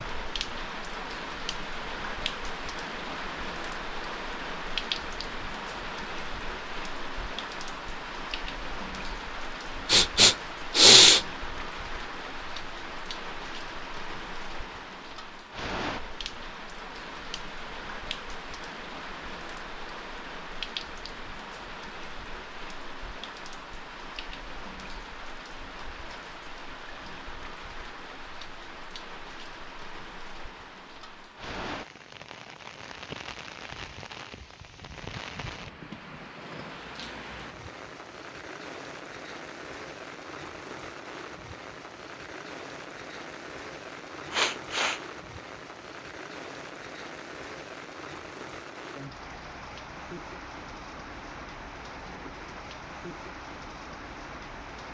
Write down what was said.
(no speech)